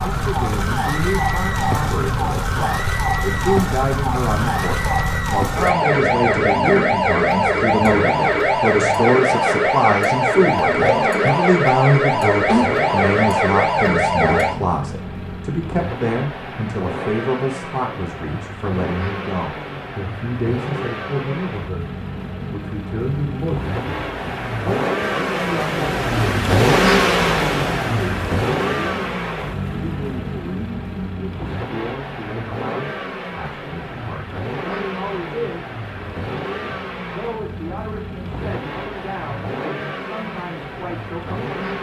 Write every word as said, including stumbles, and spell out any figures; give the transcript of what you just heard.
Where the stores of supplies and food were heavily bound with books, the man was locked in a small closet, to be kept there until a favorable spot was reached for letting him go. For a few days since I told you over her, which we tell you more than.